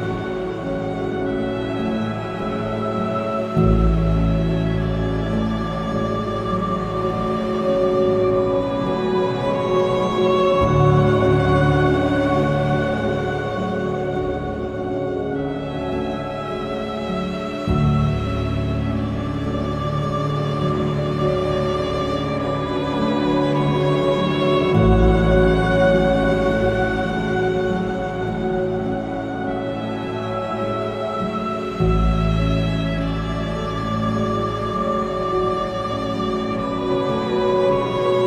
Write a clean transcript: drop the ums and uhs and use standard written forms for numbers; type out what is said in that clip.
(no speech)